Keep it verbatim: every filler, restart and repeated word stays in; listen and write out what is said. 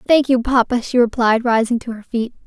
"Thank you, Papa," she replied, rising to her feet.